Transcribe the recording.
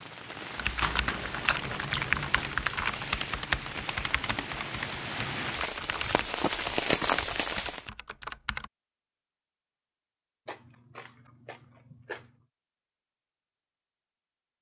(no speech)